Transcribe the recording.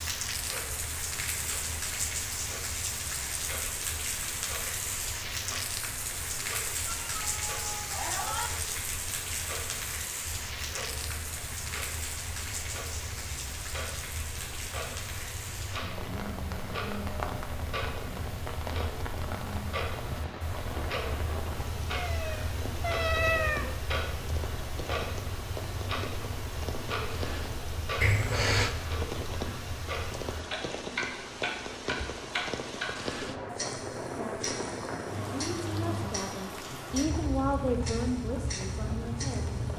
Even while they burn blisters on your head.